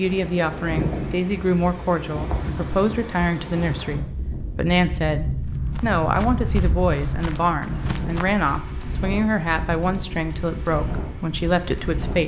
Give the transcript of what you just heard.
Beauty of the offering, Daisy grew more cordial and proposed retiring to the nursery, but Nan said, "No, I want to see the boys and the barn," and ran off, swinging her hat by one string till it broke, when she left it to its fate